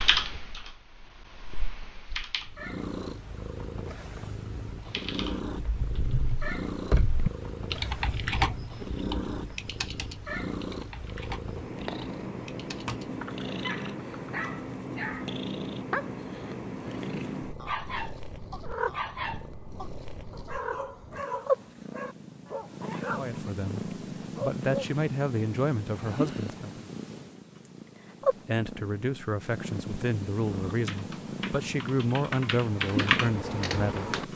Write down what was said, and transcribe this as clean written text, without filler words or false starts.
Quiet for them, but that she might have the enjoyment of her husband's company, and to reduce her affections within the rule of reason. But she grew more ungovernable and earnest in the matter.